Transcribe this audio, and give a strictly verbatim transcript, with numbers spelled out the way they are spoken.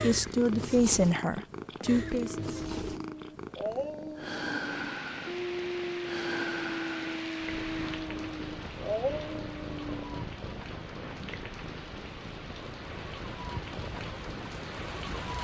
He stood facing her, two paces.